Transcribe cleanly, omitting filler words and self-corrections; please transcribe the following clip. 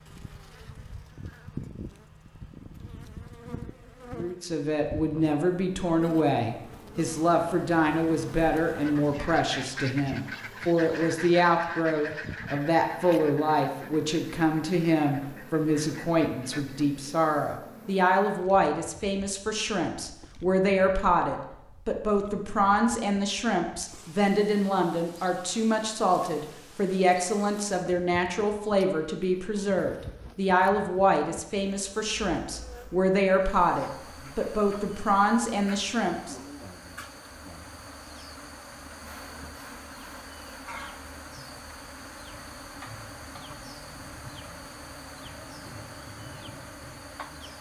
Roots of it would never be torn away. His love for Dinah was better and more precious to him, for it was the outgrowth of that fuller life which had come to him from his acquaintance with deep sorrow. The Isle of Wight is famous for shrimps, where they are potted, but both the prawns and the shrimps vended in London are too much salted for the excellence of their natural flavor to be preserved. The Isle of Wight is famous for shrimps, where they are potted, but both the prawns and the shrimps